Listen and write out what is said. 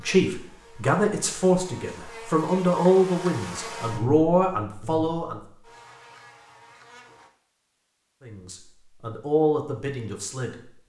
Chief, gather its force together from under all the winds, and roar and follow and things, and all at the bidding of Slid.